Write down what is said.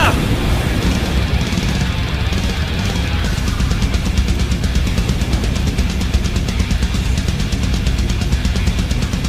(no speech)